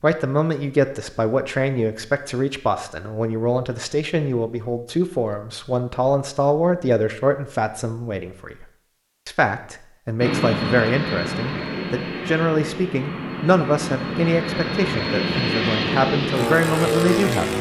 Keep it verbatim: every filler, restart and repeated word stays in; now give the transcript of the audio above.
Write the moment you get this by what train you expect to reach Boston, and when you roll into the station you will behold two forms, one tall and stalwart, the other short and fatsome, waiting for you. It's fact, and makes life very interesting, that generally speaking, none of us have any expectation that things are going to happen until the very moment when they do happen.